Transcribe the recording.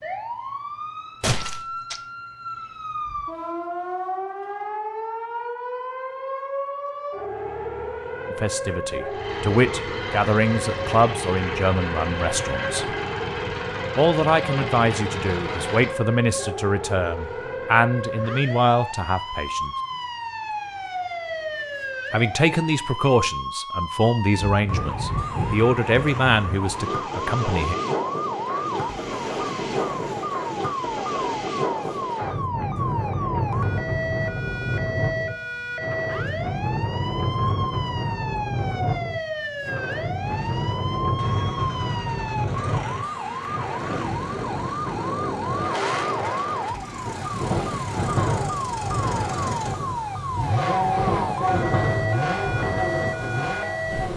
Festivity, to wit, gatherings at clubs or in German-run restaurants. All that I can advise you to do is wait for the minister to return, and, in the meanwhile, to have patience. Having taken these precautions and formed these arrangements, he ordered every man who was to accompany him